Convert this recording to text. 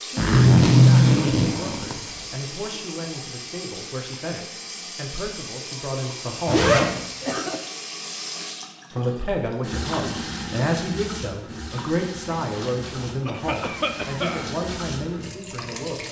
He walked it back to his quarters, and his horse she led into the stables, where she fed it, and Percival she brought into the hall from the peg on which it hung, and as he did so, a great sigh arose from within the hall, as if at one time many sleepers awoke.